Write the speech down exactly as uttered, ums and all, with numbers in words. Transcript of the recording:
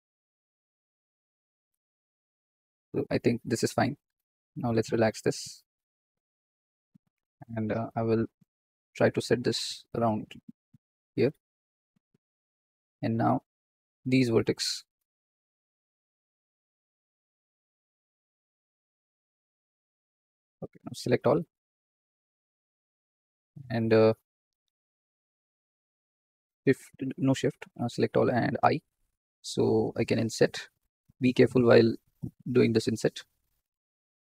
So I think this is fine. Now let's relax this, and uh, I will try to set this around here. And now these vertex, okay, now select all, and uh, shift, no shift, uh, select all and I, so I can inset. Be careful while doing this inset.